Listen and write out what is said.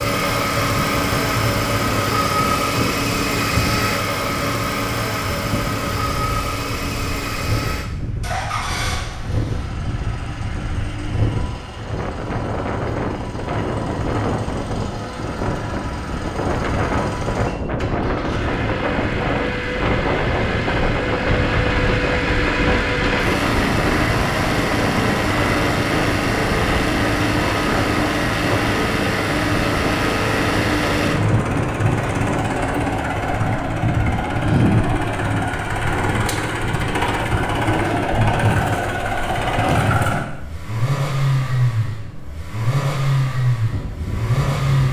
(no speech)